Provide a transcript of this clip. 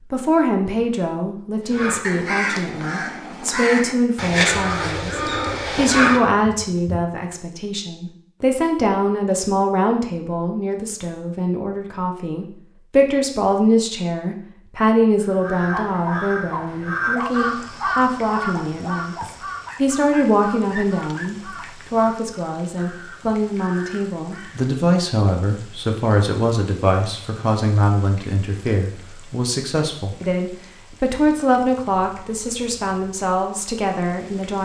Before him, Pedro, lifting his feet alternately, swayed to and fro sideways, his usual attitude of expectation. They sat down at a small round table near the stove and ordered coffee. Victor sprawled in his chair, patting his little brown dog, Bobo, and looking half-laughingly at Max. He started walking up and down, tore off his gloves, and flung them on the table. The device, however, so far as it was a device for causing Madeline to interfere, was successful. But towards 11 o'clock, the sisters found themselves together in the drawing